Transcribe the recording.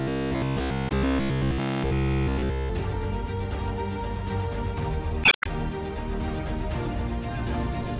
(no speech)